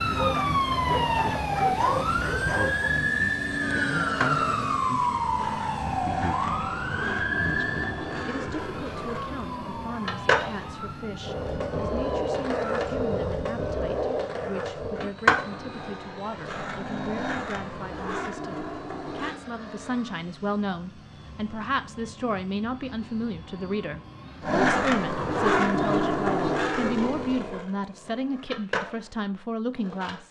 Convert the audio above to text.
Fish, as nature seems to have given them an appetite which, with their great antipathy to water, they can rarely gratify unassisted. Cat's love of the sunshine is well known, and perhaps this story may not be unfamiliar to the reader. No experiment, says the intelligent writer, can be more beautiful than that of setting a kitten for the first time before a looking-glass,